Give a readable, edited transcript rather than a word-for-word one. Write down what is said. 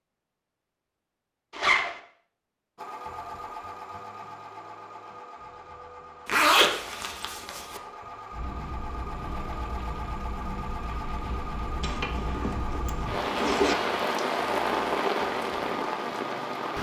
(no speech)